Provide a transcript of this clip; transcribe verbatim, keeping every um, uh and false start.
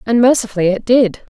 And mercifully it did.